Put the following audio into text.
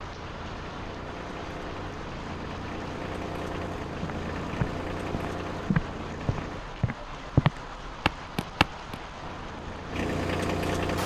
(no speech)